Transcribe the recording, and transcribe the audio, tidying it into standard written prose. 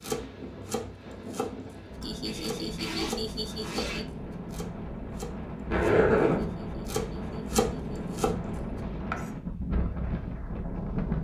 (no speech)